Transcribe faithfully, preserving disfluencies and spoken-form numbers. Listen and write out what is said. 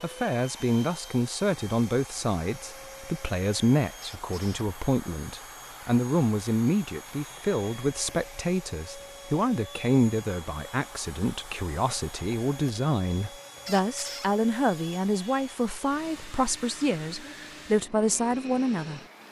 Affairs being thus concerted on both sides, the players met according to appointment, and the room was immediately filled with spectators, who either came thither by accident, curiosity, or design. Thus Alan Hervey and his wife for five prosperous years lived by the side of one another,